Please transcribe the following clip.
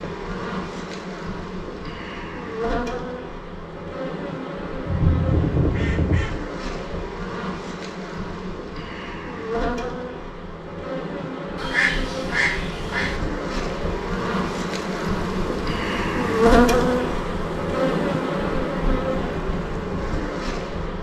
(no speech)